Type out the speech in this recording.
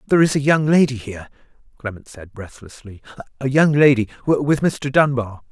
"There is a young lady here," Clement said breathlessly. "A young lady with Mr. Dunbar."